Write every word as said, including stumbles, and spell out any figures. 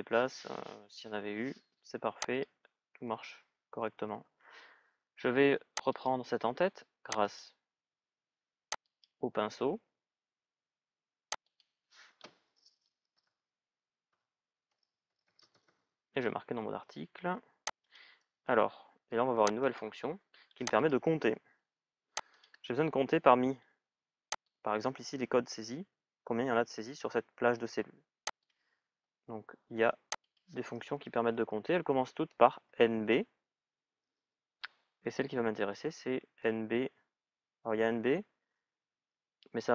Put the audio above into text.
place, euh, s'il y en avait eu, c'est parfait, tout marche correctement. Je vais reprendre cette en-tête grâce au pinceau. Et je vais marquer dans mon article. Alors, et là on va avoir une nouvelle fonction qui me permet de compter. J'ai besoin de compter parmi, par exemple ici les codes saisis, combien il y en a de saisis sur cette plage de cellules. Donc il y a des fonctions qui permettent de compter, elles commencent toutes par N B. Et celle qui va m'intéresser c'est N B. Alors il y a N B, mais ça